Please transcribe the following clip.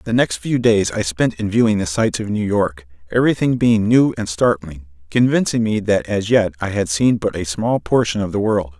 The next few days I spent in viewing the sights of New York, everything being new and startling, convincing me that as yet I had seen but a small portion of the world.